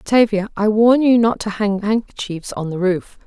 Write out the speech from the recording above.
Tavia, I warn you not to hang handkerchiefs on the roof.